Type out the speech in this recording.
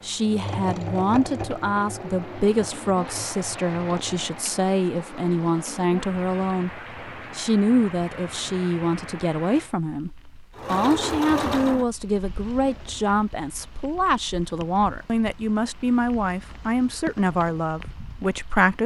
She had wanted to ask the biggest frog's sister what she should say if anyone sang to her alone. She knew that if she wanted to get away from him, all she had to do was to give a great jump and splash into the water. Knowing that you must be my wife, I am certain of our love, which practice